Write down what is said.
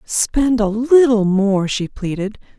"Spend a little more," she pleaded.